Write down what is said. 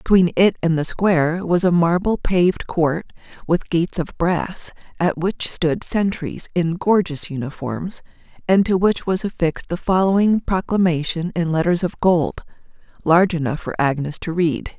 Between it and the square was a marble-paved court with gates of brass, at which stood sentries in gorgeous uniforms, and to which was affixed the following proclamation in letters of gold, large enough for Agnes to read.